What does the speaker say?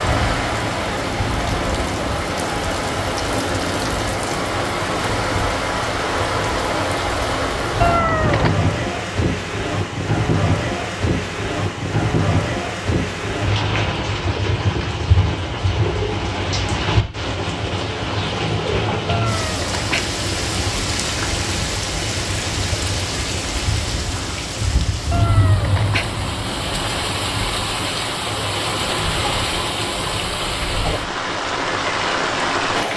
(no speech)